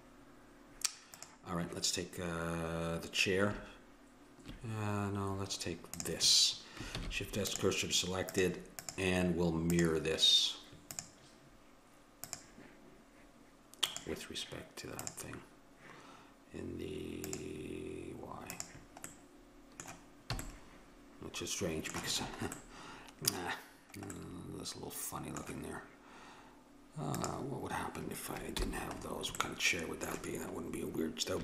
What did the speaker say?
All right, let's take the chair. No, let's take this. Shift S, cursor to selected, and we'll mirror this with respect to that thing in the Y. Which is strange because that's a little funny looking there. What would happen if I didn't have those? What kind of chair would that be? That wouldn't be a weird stuff.